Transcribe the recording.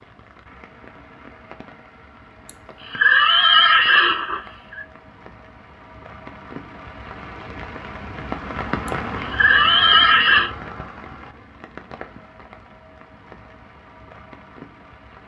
(no speech)